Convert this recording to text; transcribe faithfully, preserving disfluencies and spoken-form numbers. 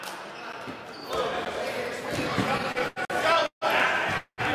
(no speech)